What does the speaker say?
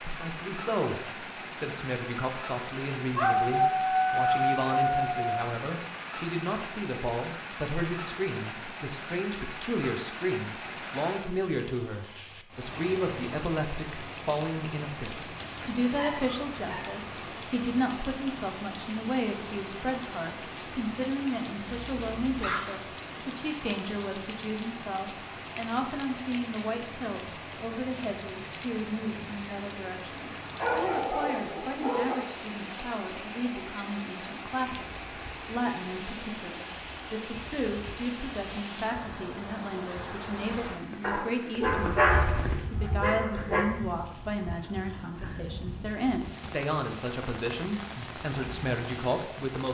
Precisely so, said Smerdlikoff softly and reasonably. Watching Ivan intently, however, she did not see the fall, but heard his scream, the strange, peculiar scream, long familiar to her, the scream of the epileptic falling in a fit. To do that official justice, he did not put himself much in the way of Hugh's bread cart, considering that in such a lonely district the chief danger was the Jew himself, and often on seeing the white tilt over the hedges he would move in another direction. He had acquired quite an average student's power to read the common ancient classics, Latin in particular. This was true, Hugh possessing a faculty in that language which enabled him, with great ease to himself, to beguile his lonely walks by imaginary conversations therein. Stay on in such a position, answered Smerdlikoff with the most